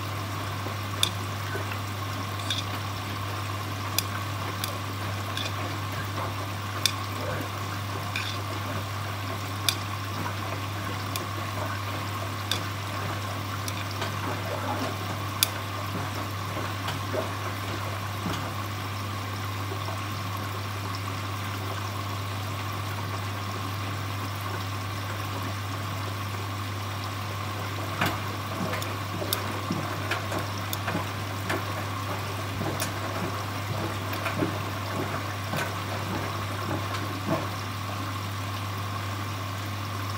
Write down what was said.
(no speech)